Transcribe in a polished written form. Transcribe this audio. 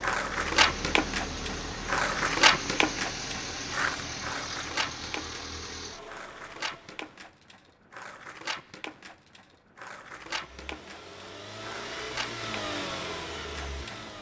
(no speech)